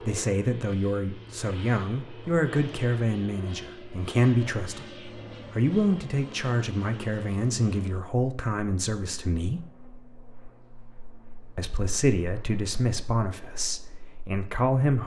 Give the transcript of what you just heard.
They say that though you're so young, you're a good caravan manager and can be trusted. Are you willing to take charge of my caravans and give your whole time and service to me? As Placidia to dismiss Boniface and call him